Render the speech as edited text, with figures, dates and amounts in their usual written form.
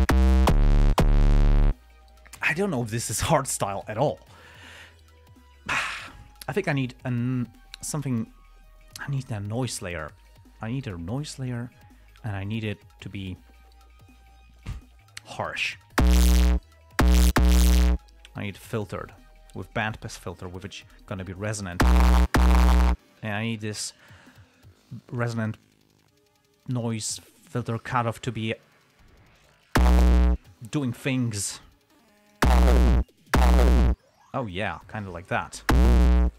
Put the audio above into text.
I don't know if this is hardstyle at all. I think I need something. I need a noise layer. I need a noise layer, and I need it to be harsh. I need filtered with bandpass filter, which is gonna be resonant. And I need this resonant noise filter cutoff to be doing things. Oh yeah, kind of like that.